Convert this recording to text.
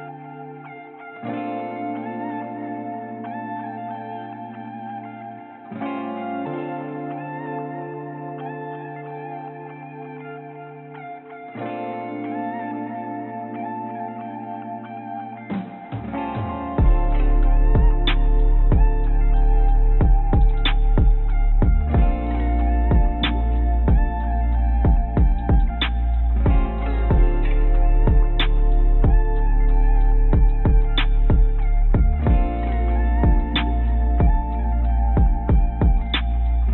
(no speech)